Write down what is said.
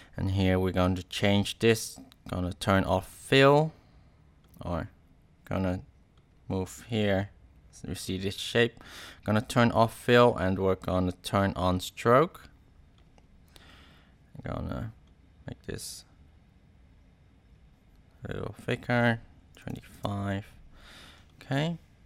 And here we're going to change this, going to turn off fill, or gonna move here. So you see this shape. Gonna turn off fill, and we're gonna turn on stroke. I'm gonna make this a little thicker, 25. Okay,